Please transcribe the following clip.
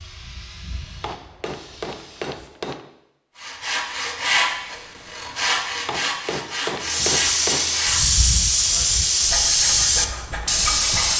(no speech)